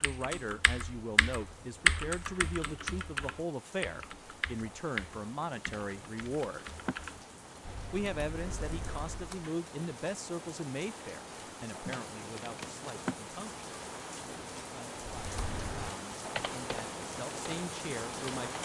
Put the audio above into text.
The writer, as you will note, is prepared to reveal the truth of the whole affair in return for a monetary reward. We have evidence that he constantly moved in the best circles in Mayfair, and apparently without the slightest compunction. In that self-same chair where my